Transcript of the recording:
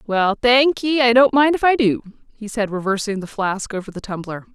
"Well, thank ye, I don't mind if I do," he said, reversing the flask over the tumbler.